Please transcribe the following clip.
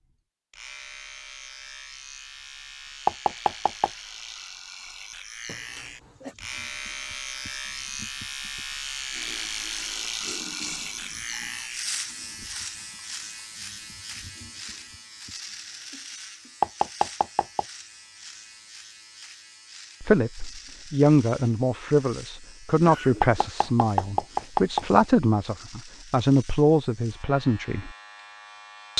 Philip, younger and more frivolous, could not repress a smile, which flattered Mazarin as an applause of his pleasantry.